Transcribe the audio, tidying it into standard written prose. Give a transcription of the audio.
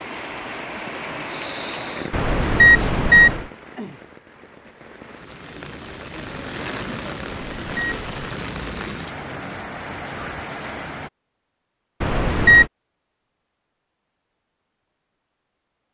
(no speech)